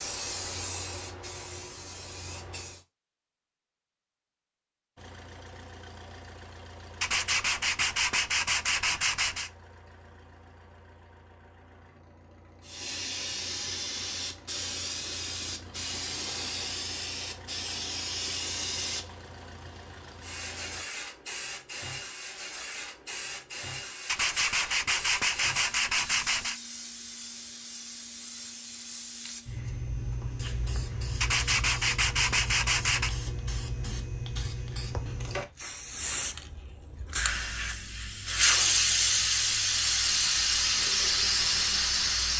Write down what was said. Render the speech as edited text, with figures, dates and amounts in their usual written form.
(no speech)